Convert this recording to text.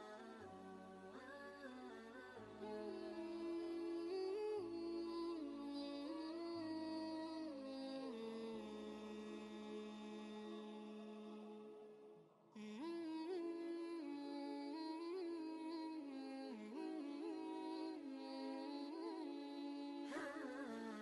(no speech)